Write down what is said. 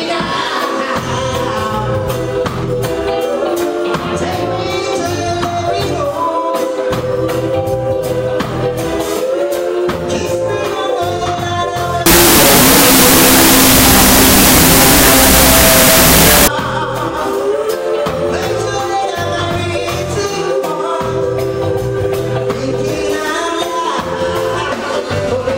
(no speech)